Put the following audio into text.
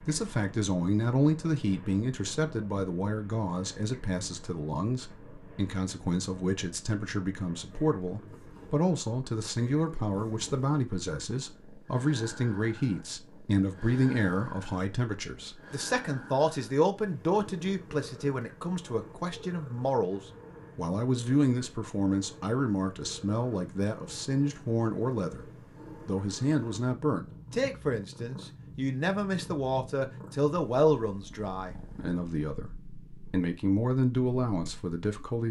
This effect is owing not only to the heat being intercepted by the wire gauze as it passes to the lungs, in consequence of which its temperature becomes supportable, but also to the singular power which the body possesses of resisting great heats and of breathing air of high temperatures. The second thought is the open door to duplicity when it comes to a question of morals. While I was viewing this performance, I remarked a smell like that of singed horn or leather, though his hand was not burnt. Take, for instance, you never miss the water till the well runs dry. And of the other, in making more than due allowance for the difficulties